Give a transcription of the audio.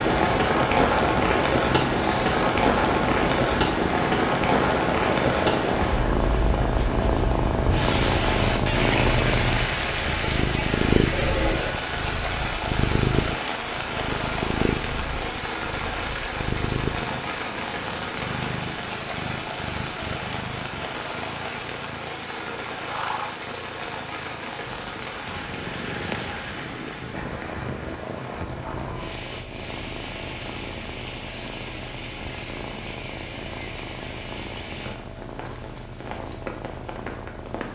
(no speech)